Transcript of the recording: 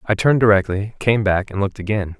I turned directly, came back, and looked again.